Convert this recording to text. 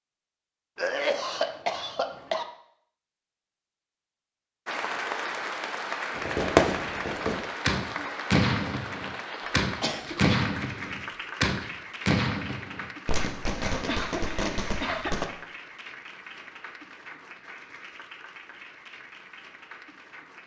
(no speech)